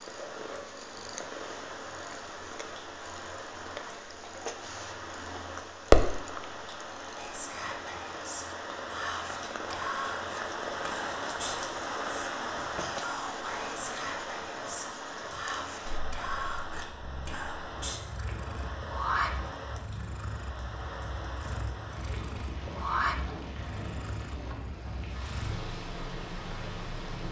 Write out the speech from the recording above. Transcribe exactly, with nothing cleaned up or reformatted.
(no speech)